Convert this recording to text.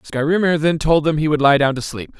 Skrymir then told them he would lie down to sleep.